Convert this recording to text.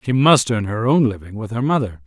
He must earn her own living with her mother.